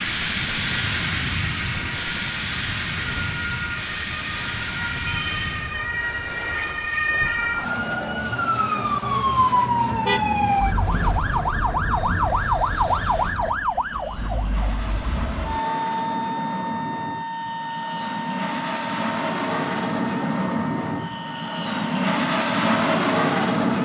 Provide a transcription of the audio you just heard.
(no speech)